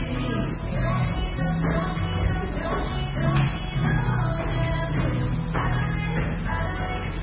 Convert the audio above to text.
(no speech)